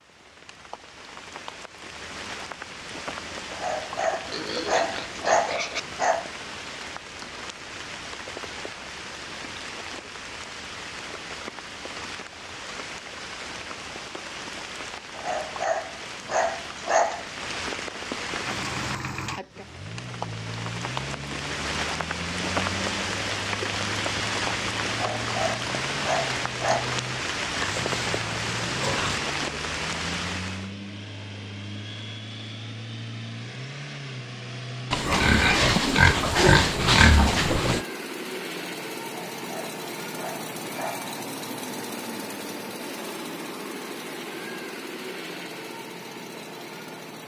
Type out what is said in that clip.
(no speech)